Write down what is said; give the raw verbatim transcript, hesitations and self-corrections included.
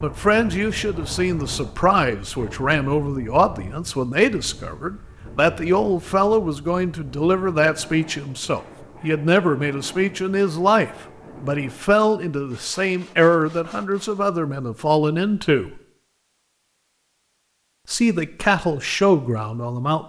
But friends, you should have seen the surprise which ran over the audience when they discovered that the old fellow was going to deliver that speech himself. He had never made a speech in his life, but he fell into the same error that hundreds of other men have fallen into. See the cattle showground on the Mount